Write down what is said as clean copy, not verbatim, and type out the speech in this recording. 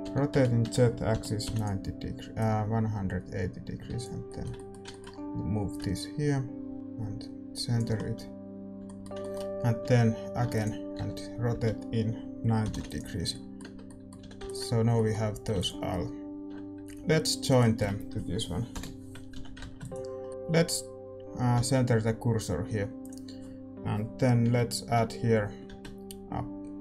Rotating z-axis 180 degrees, and then move this here and center it, and then again and rotate in 90 degrees. So now we have those all. Let's join them to this one. Let's center the cursor here, and then let's add here